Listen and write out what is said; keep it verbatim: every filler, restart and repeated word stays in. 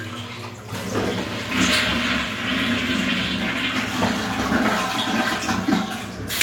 (no speech)